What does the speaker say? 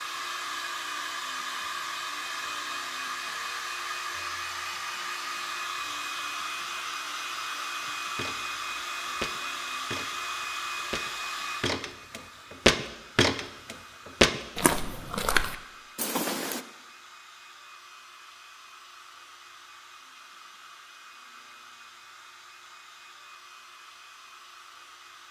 (no speech)